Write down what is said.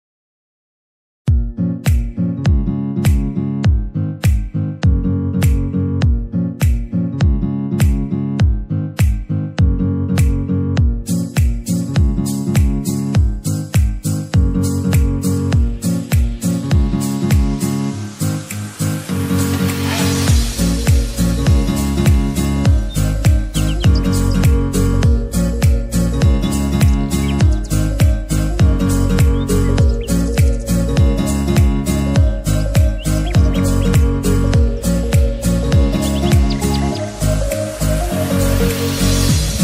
(no speech)